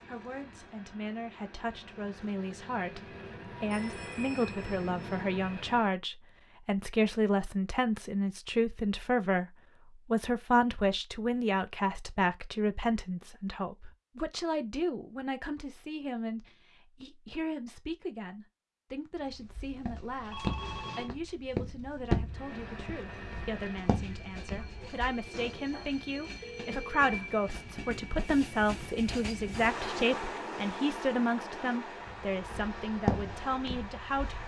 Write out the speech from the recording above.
Her words and manner had touched Rose-Maylie's heart, and, mingled with her love for her young charge, and scarcely less intense in its truth and fervour, was her fond wish to win the outcast back to repentance and hope. "What shall I do when I come to see him and hear him speak again? Think that I should see him at last, and you should be able to know that I have told you the truth," the other man seemed to answer. "Could I mistake him, think you? If a crowd of ghosts were to put themselves into his exact shape, and he stood amongst them, there is something that would tell me how to